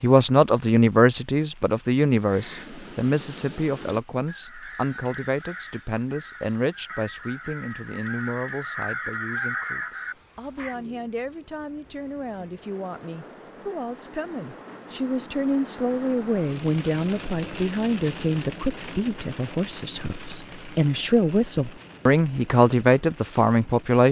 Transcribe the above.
He was not of the universities, but of the universe, the Mississippi of eloquence, uncultivated, stupendous, enriched by sweeping into the innumerable sight by using creeks. I'll be on hand every time you turn around if you want me. Who all's coming? She was turning slowly away when down the pike behind her came the quick beat of a horse's hoofs and a shrill whistle. He cultivated the farming population.